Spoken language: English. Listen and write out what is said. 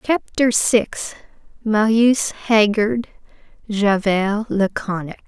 Chapter 6. Marius haggard, Javert laconic.